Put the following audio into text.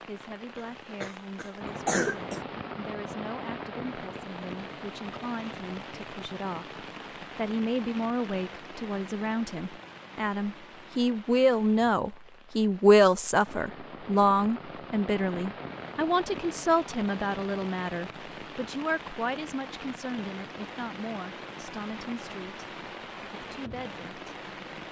His heavy black hair hangs over his forehead, and there is no active impulse in him which inclines him to push it off, that he may be more awake to what is around him. Adam, he will know, he will suffer, long and bitterly. I want to consult him about a little matter, but you are quite as much concerned in it, if not more. Stoniton Street, with 2 bedrooms.